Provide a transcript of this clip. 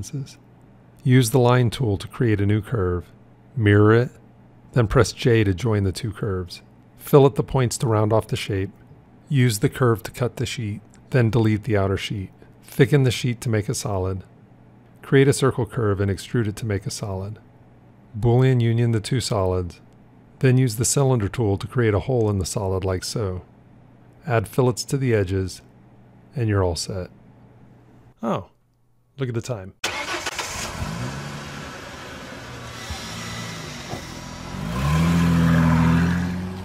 Use the line tool to create a new curve. Mirror it, then press J to join the two curves. Fillet the points to round off the shape. Use the curve to cut the sheet, then delete the outer sheet. Thicken the sheet to make a solid. Create a circle curve and extrude it to make a solid. Boolean union the two solids. Then use the cylinder tool to create a hole in the solid like so. Add fillets to the edges, and you're all set. Oh, look at the time.